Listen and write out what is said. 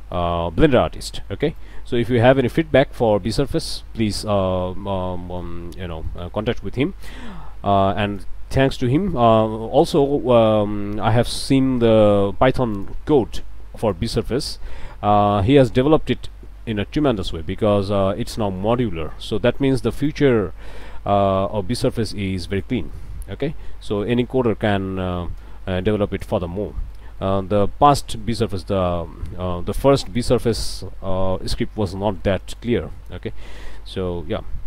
Blender artist. Okay, so if you have any feedback for bsurface, please contact with him, and thanks to him. Also I have seen the Python code for bsurface. He has developed it in a tremendous way, because it's now modular, so that means the future of bsurface is very clean. Okay, so any coder can develop it furthermore. The past bsurface, the first bsurface script was not that clear. Okay, so yeah.